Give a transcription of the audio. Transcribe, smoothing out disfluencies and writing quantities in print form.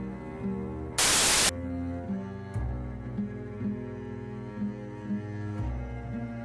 (no speech)